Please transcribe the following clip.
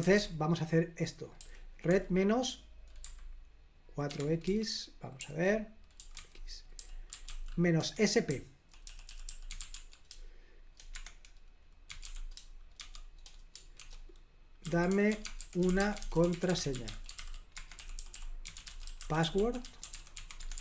Entonces vamos a hacer esto. Red menos 4x, vamos a ver, x, menos sp. Dame una contraseña. Password.